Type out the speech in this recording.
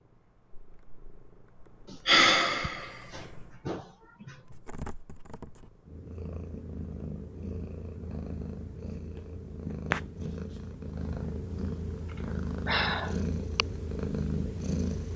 (no speech)